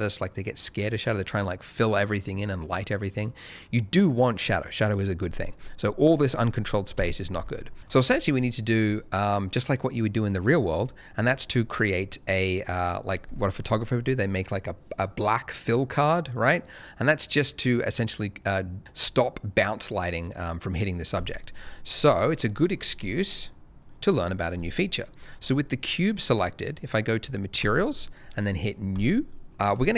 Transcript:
like they get scared of shadow. They try and like fill everything in and light everything. You do want shadow. Shadow is a good thing. So all this uncontrolled space is not good. So essentially we need to do just like what you would do in the real world, and that's to create a, like what a photographer would do. They make like a black fill card, right? And that's just to essentially stop bounce lighting from hitting the subject. So it's a good excuse to learn about a new feature. So with the cube selected, if I go to the materials and then hit new, we're going